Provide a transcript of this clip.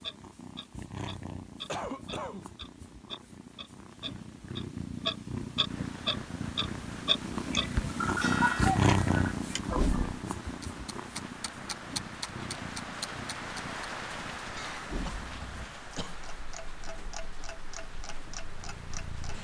(no speech)